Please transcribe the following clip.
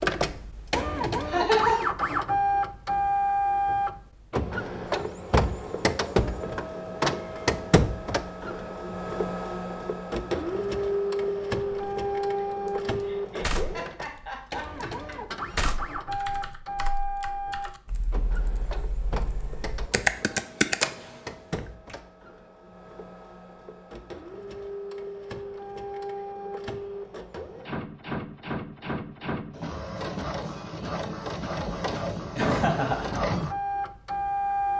(no speech)